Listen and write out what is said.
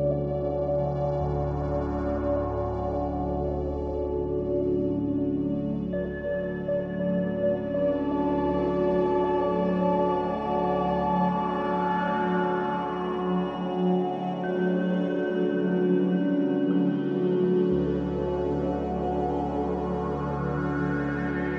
(no speech)